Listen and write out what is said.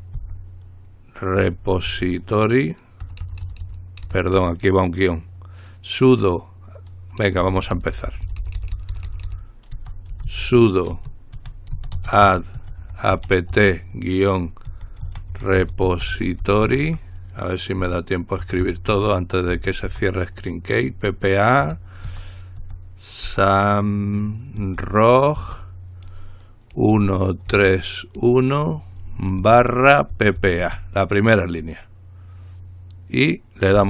repository, perdón, aquí va un guión, sudo, venga, vamos a empezar, sudo add apt-repository, a ver si me da tiempo a escribir todo antes de que se cierre Screencase, ppa samrog 131 /ppa, la primera línea, y le damos